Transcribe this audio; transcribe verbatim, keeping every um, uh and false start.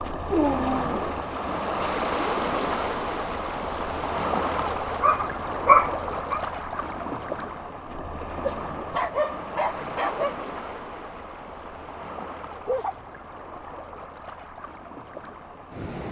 (no speech)